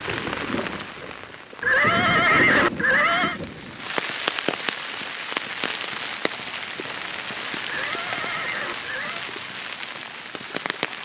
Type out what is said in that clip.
(no speech)